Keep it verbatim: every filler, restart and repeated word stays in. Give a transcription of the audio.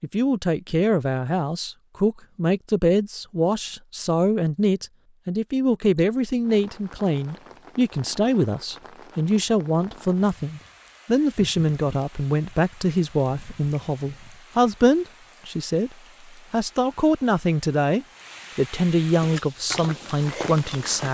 If you will take care of our house, cook, make the beds, wash, sew, and knit, and if you will keep everything neat and clean, you can stay with us, and you shall want for nothing." Then the fisherman got up and went back to his wife in the hovel. "Husband," she said, "hast thou caught nothing to-day?" "The tender young of some fine grunting sow,"